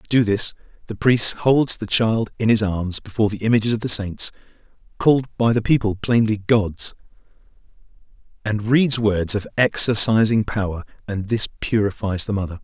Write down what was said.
do this, the priest holds the child in his arms before the images of the saints, called by the people plainly gods, and reads words of exorcising power, and this purifies the mother.